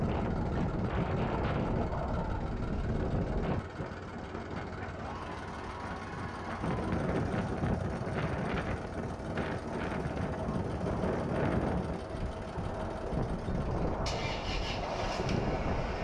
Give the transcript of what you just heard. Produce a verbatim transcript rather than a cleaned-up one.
(no speech)